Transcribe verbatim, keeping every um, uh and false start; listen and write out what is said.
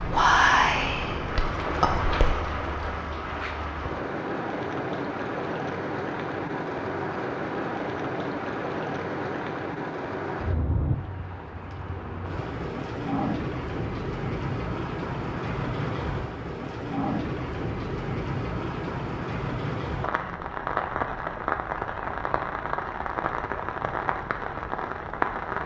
wide open.